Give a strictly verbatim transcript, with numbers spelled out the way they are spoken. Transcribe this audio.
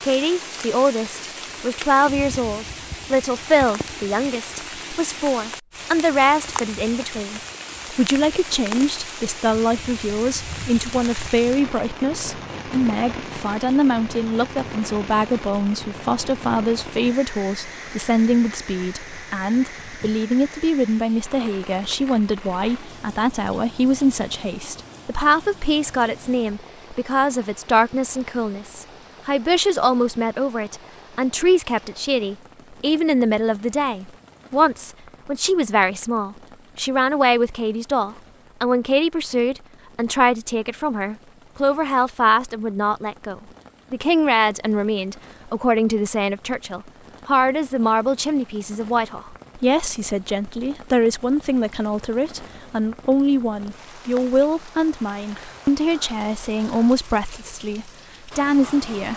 Katie, the oldest, was twelve years old. Little Phil, the youngest, was four, and the rest fitted in between. Would you like it changed, this dull life of yours, into one of fairy brightness? And Meg, far down the mountain, looked up and saw Bag o' Bones, her foster father's favourite horse, descending with speed, and, believing it to be ridden by Mister Hager, she wondered why, at that hour, he was in such haste. The Path of Peace got its name because of its darkness and coolness. High bushes almost met over it, and trees kept it shady, even in the middle of the day. Once, when she was very small, she ran away with Katie's doll, and when Katie pursued and tried to take it from her, Clover held fast and would not let go. The king read and remained, according to the saying of Churchill, hard as the marble chimney pieces of Whitehall. Yes, he said gently, there is one thing that can alter it, and only one, your will and mine. Into her chair, saying almost breathlessly, Dan isn't here.